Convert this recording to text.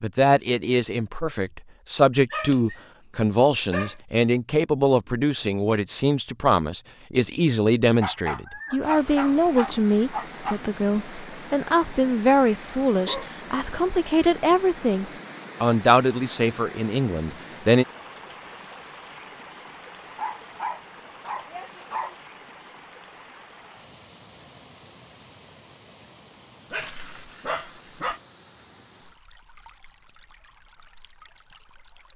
but that it is imperfect, subject to convulsions, and incapable of producing what it seems to promise, is easily demonstrated. "You are being noble to me," said the girl, "and I've been very foolish. I've complicated everything." Undoubtedly safer in England than in